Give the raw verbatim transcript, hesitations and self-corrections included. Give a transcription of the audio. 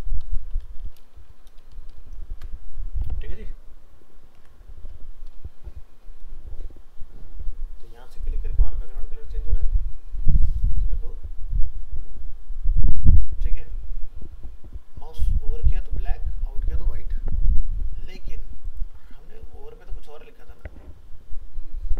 ठीक है जी। तो यहाँ से क्लिक करके हमारा बैकग्राउंड कलर चेंज हो रहा है, तो देखो ठीक है। माउस ओवर किया तो ब्लैक, आउट किया तो वाइट, लेकिन हमने ओवर पे तो कुछ और लिखा था ना,